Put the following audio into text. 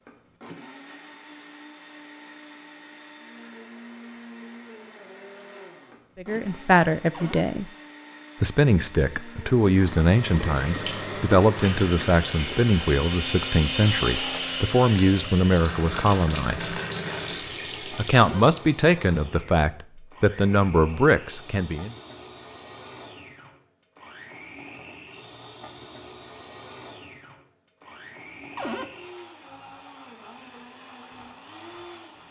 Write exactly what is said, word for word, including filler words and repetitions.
Bigger and fatter every day. The spinning stick, a tool used in ancient times, developed into the Saxon spinning wheel of the sixteenth century, the form used when America was colonized. Account must be taken of the fact that the number of bricks can be in